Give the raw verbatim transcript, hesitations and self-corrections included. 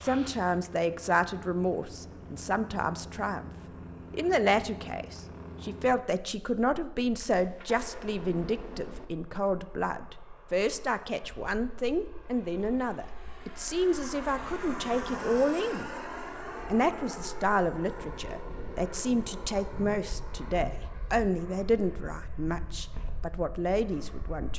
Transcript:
Sometimes they excited remorse, and sometimes triumph. In the latter case, she felt that she could not have been so justly vindictive in cold blood. First I catch one thing, and then another. It seems as if I couldn't take it all in. And that was the style of literature that seemed to take most today. Only they didn't write much, but what ladies would want